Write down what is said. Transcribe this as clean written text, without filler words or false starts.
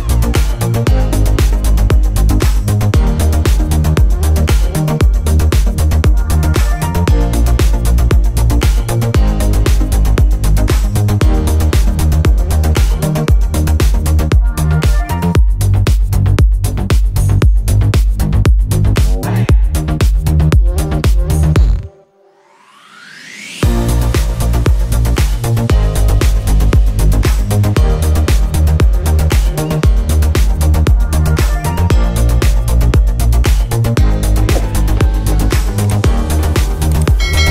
(no speech)